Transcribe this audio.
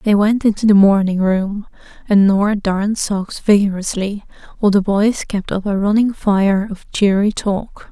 They went into the morning room, and Nora darned socks vigorously, while the boys kept up a running fire of cheery talk.